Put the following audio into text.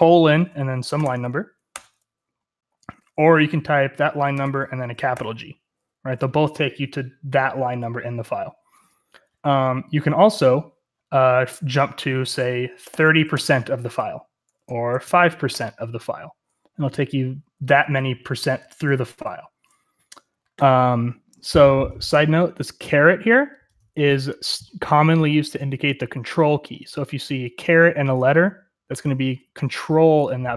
colon and then some line number. Or you can type that line number and then a capital G, right? They'll both take you to that line number in the file. You can also jump to, say, 30% of the file or 5% of the file. And it'll take you that many percent through the file. So side note, this caret here is commonly used to indicate the control key. So if you see a caret and a letter, that's going to be control in that